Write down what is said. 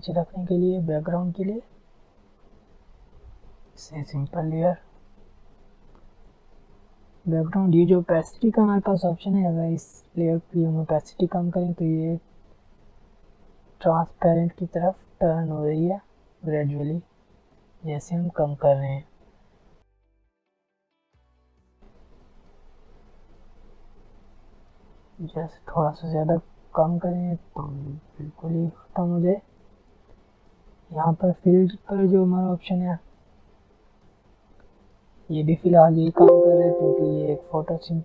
रखने के लिए बैकग्राउंड के लिए से सिंपल लेयर बैकग्राउंड। ये जो ओपेसिटी का हमारे पास ऑप्शन है, अगर इस लेयर की हम ओपेसिटी कम करें तो ये ट्रांसपेरेंट की तरफ टर्न हो रही है ग्रेजुअली जैसे हम कम कर रहे हैं। जैसे थोड़ा सा ज़्यादा कम करें तो बिल्कुल ही ख़त्म हो जाए। यहाँ पर फील्ड पर जो हमारा ऑप्शन है ये भी फ़िलहाल यही काम कर रहे हैं क्योंकि ये एक फ़ोटो